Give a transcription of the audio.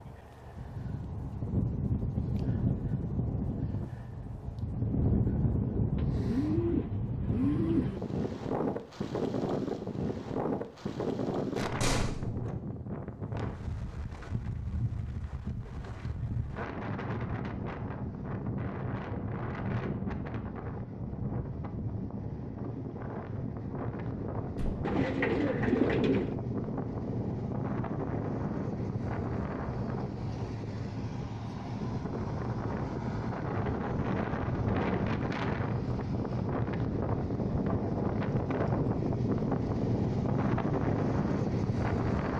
(no speech)